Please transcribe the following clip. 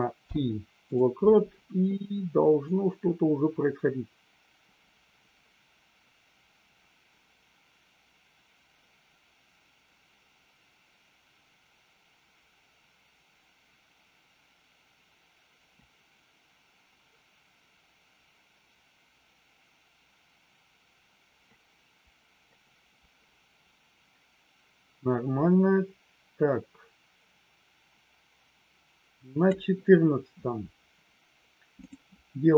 пи локрот, и должно что-то уже происходить. Нормально. Так. На 14-м.